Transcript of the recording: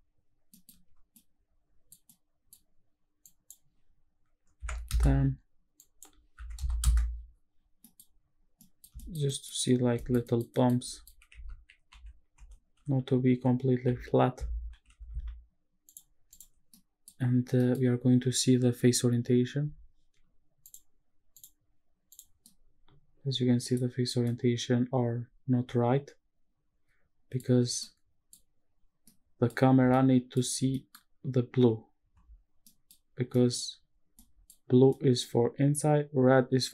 10, just to see like little bumps, not to be completely flat. And we are going to see the face orientation. As you can see, the face orientation are not right because the camera need to see the blue, because blue is for inside, red is